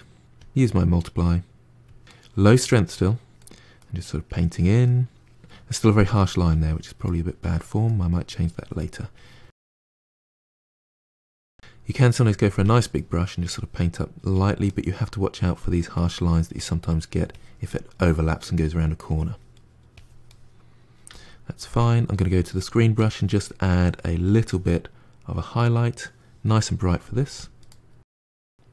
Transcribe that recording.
use my multiply. Low strength still, and just sort of painting in. There's still a very harsh line there, which is probably a bit bad form. I might change that later. You can sometimes go for a nice big brush and just sort of paint up lightly, but you have to watch out for these harsh lines that you sometimes get if it overlaps and goes around a corner. That's fine. I'm going to go to the screen brush and just add a little bit of a highlight, nice and bright for this.